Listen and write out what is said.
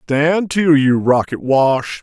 Stand to, you rocket wash.